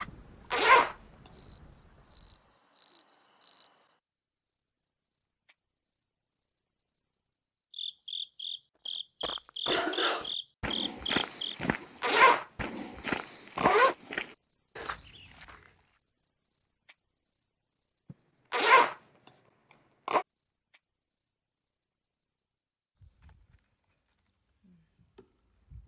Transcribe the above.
(no speech)